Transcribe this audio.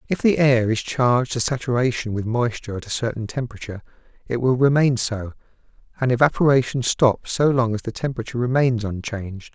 If the air is charged to saturation with moisture at a certain temperature, it will remain so, and evaporation stops so long as the temperature remains unchanged.